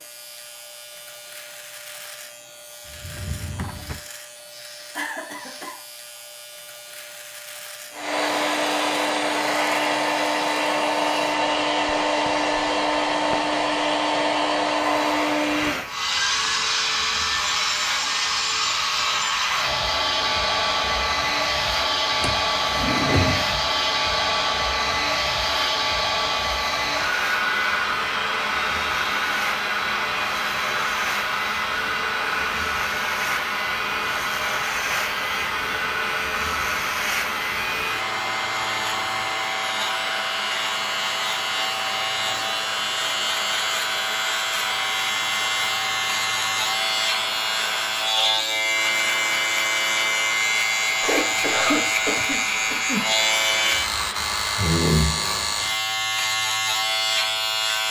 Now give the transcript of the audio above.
(no speech)